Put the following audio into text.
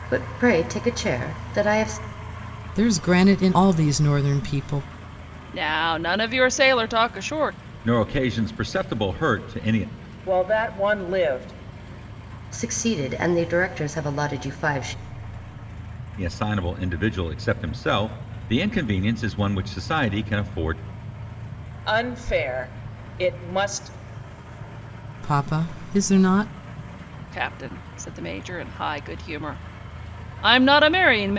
But pray take a chair, that I have... There's granite in all these northern people. Now, none of your sailor talk ashore. Nor occasions perceptible hurt to any... Well, that one lived. Succeeded, and the directors have allotted you 5... The assignable individual except himself, the inconvenience is one which society can afford. Unfair. It must... Papa, is there not? Captain, said the Major in high good humor. I'm not a marrying man.